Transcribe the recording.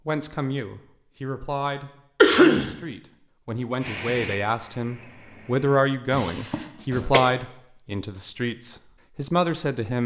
"Whence come you?" He replied, "From the street." When he went away they asked him, "Whither are you going?" He replied, "Into the streets." His mother said to him,